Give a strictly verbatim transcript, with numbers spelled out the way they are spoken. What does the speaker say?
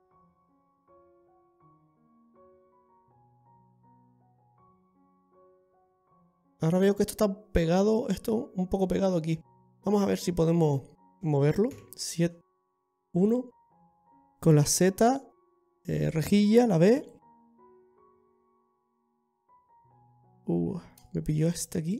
Ahora veo que esto está pegado, esto un poco pegado aquí. Vamos a ver si podemos moverlo. siete, uno. Con la Z, eh, rejilla, la B. Uh, me pilló este aquí.